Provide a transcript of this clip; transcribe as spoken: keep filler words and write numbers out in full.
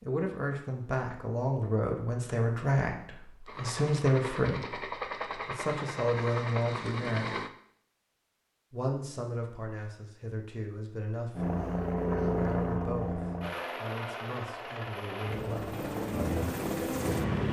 It would have urged them back along the road whence they were dragged, as soon as they were free, with such a solid wailing wall to be merited. One summit of Parnassus hitherto has been enough for me, or both, and its must enter the